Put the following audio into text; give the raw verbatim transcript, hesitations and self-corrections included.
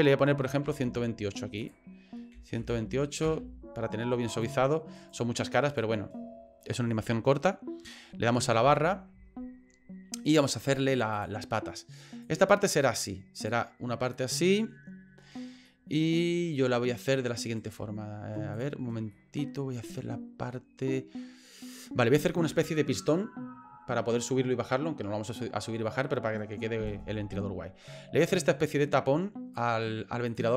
Le voy a poner, por ejemplo, ciento veintiocho aquí. ciento veintiocho para tenerlo bien suavizado. Son muchas caras, pero bueno, es una animación corta. Le damos a la barra y vamos a hacerle la, las patas. Esta parte será así. Será una parte así. Y yo la voy a hacer de la siguiente forma. A ver, un momentito. Voy a hacer la parte... Vale, voy a hacer como una especie de pistón para poder subirlo y bajarlo, aunque no lo vamos a, su a subir y bajar, pero para que quede el ventilador guay. Le voy a hacer esta especie de tapón al, al ventilador